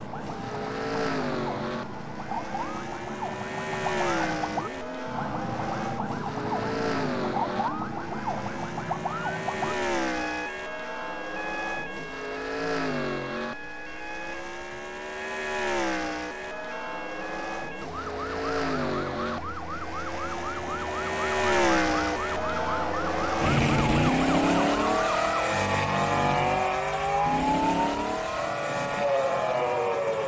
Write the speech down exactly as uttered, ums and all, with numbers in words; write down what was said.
(no speech)